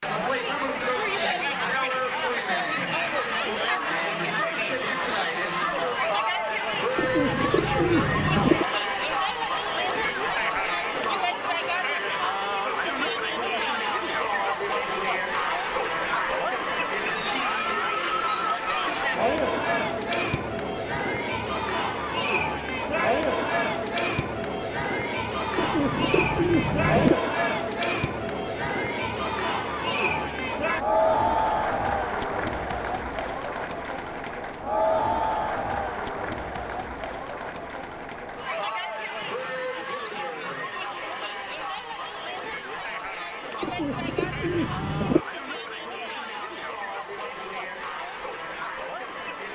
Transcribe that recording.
(no speech)